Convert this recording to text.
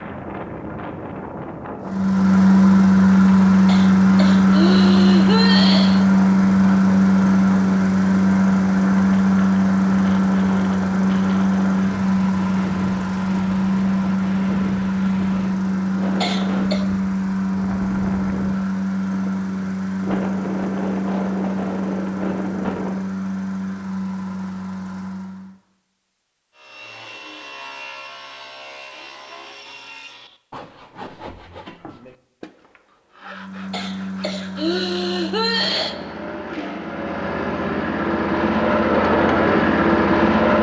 (no speech)